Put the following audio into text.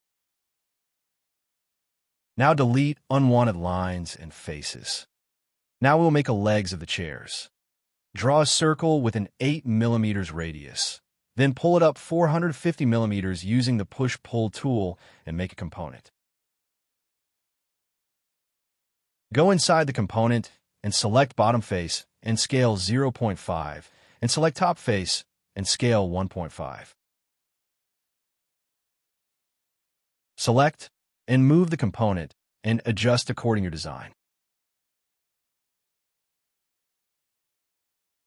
Now delete unwanted lines and faces. Now we'll make the legs of the chairs. Draw a circle with an 8 mm radius. Then pull it up 450 mm using the push-pull tool and make a component. Go inside the component and select bottom face and scale 0.5 and select top face and scale 1.5. Select and move the component and adjust according to your design.